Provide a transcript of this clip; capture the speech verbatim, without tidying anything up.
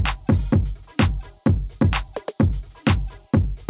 (no speech)